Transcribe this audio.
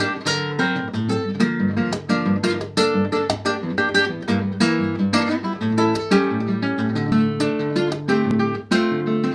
(no speech)